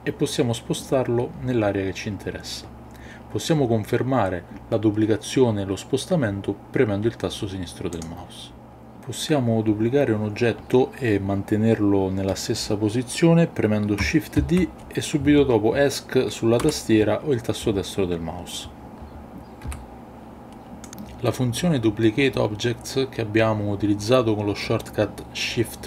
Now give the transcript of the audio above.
e possiamo spostarlo nell'area che ci interessa. Possiamo confermare la duplicazione e lo spostamento premendo il tasto sinistro del mouse. Possiamo duplicare un oggetto e mantenerlo nella stessa posizione premendo Shift D e subito dopo ESC sulla tastiera o il tasto destro del mouse. La funzione Duplicate Objects che abbiamo utilizzato con lo shortcut Shift